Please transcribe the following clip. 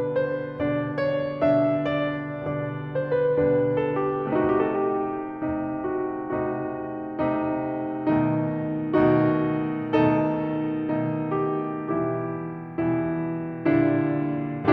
(no speech)